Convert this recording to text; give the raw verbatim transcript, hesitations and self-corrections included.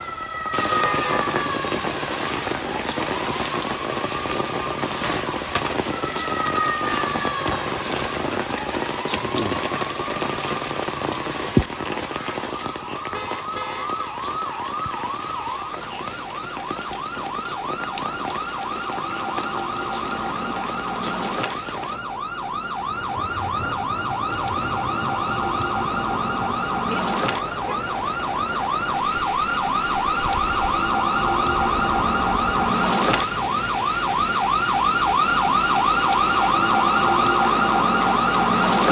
(no speech)